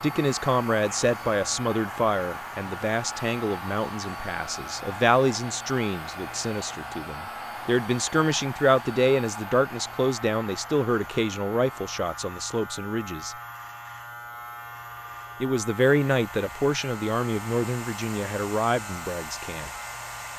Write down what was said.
Dick and his comrades sat by a smothered fire, and the vast tangle of mountains and passes, of valleys and streams, looked sinister to them. There had been skirmishing throughout the day, and as the darkness closed down, they still heard occasional rifle shots on the slopes and ridges. It was the very night that a portion of the Army of Northern Virginia had arrived in Bragg's camp.